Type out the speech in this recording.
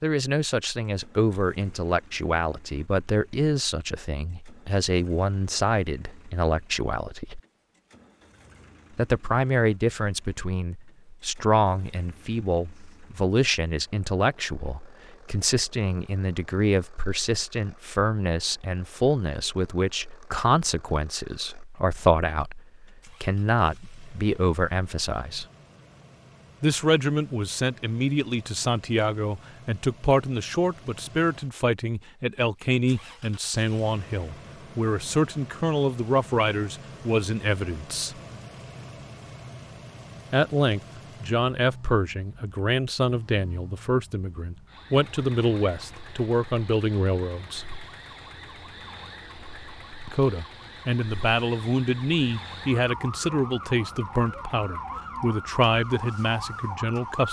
There is no such thing as over-intellectuality, but there is such a thing as a one-sided intellectuality. That the primary difference between strong and feeble volition is intellectual, consisting in the degree of persistent firmness and fullness with which consequences are thought out, cannot be overemphasized. This regiment was sent immediately to Santiago and took part in the short but spirited fighting at El Caney and San Juan Hill, where a certain colonel of the Rough Riders was in evidence. At length, John F. Pershing, a grandson of Daniel, the first immigrant, went to the Middle West to work on building railroads. Dakota, and in the Battle of Wounded Knee, he had a considerable taste of burnt powder, with a tribe that had massacred General Custer